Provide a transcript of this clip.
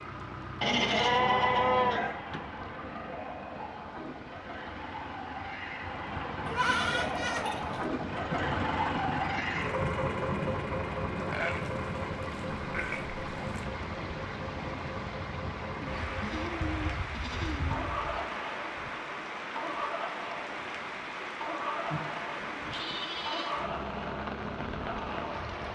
(no speech)